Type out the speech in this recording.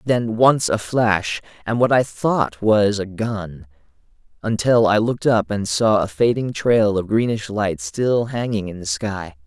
then once a flash and what I thought was a gun, until I looked up and saw a fading trail of greenish light still hanging in the sky.